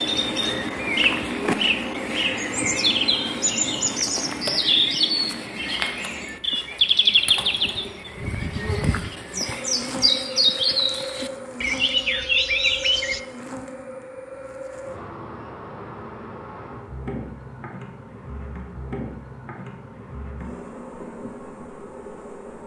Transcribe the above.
(no speech)